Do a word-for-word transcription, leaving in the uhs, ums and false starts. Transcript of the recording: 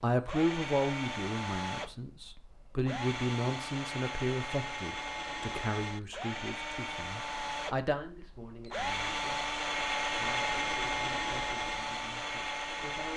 I approve of all you do in my absence, but it would be nonsense and appear affected to carry your scruples too far. I dined this morning at